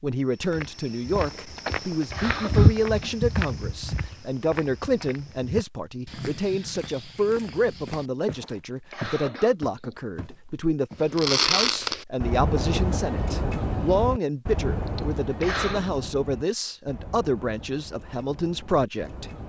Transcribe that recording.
When he returned to New York, he was beaten for re-election to Congress, and Governor Clinton and his party retained such a firm grip upon the legislature that a deadlock occurred between the Federalist House and the opposition Senate. Long and bitter were the debates in the House over this and other branches of Hamilton's project.